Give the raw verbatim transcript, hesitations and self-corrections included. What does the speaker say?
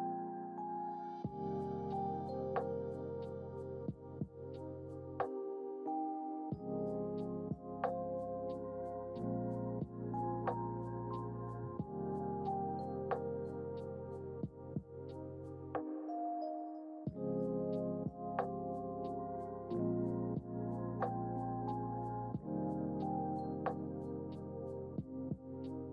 (no speech)